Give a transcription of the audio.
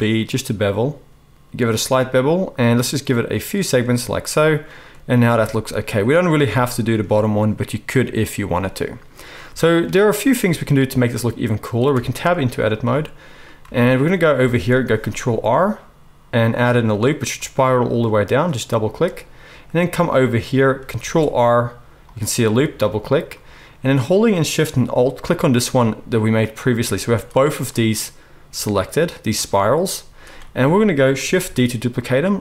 be just a bevel. Give it a slight bevel, and let's just give it a few segments like so. And now that looks okay. We don't really have to do the bottom one, but you could if you wanted to. So there are a few things we can do to make this look even cooler. We can tab into edit mode, and we're gonna go over here, go Control R, and add in a loop, which should spiral all the way down. Just double click, and then come over here, Control R, you can see a loop, double click, and then holding in Shift and Alt, click on this one that we made previously. So we have both of these selected, these spirals, and we're gonna go Shift D to duplicate them.